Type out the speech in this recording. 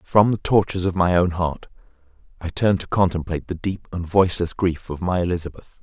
From the tortures of my own heart, I turned to contemplate the deep and voiceless grief of my Elizabeth.